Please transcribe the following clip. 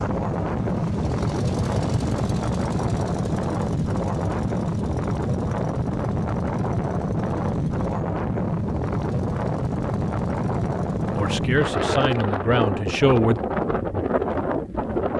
Or scarce a sign on the ground to show where